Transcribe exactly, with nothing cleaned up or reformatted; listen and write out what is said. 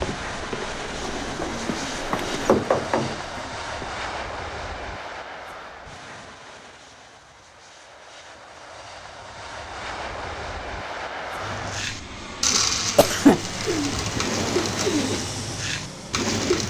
(no speech)